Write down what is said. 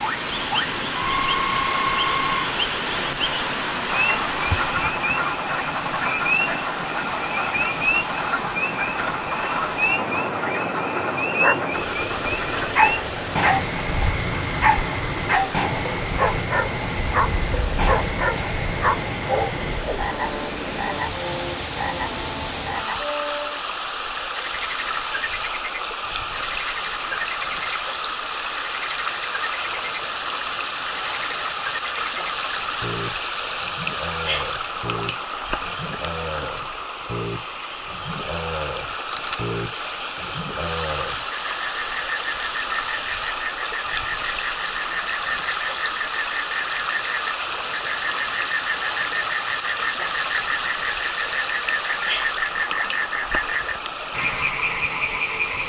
(no speech)